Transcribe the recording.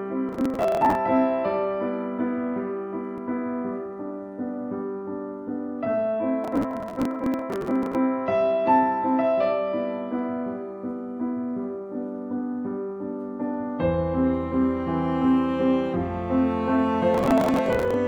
(no speech)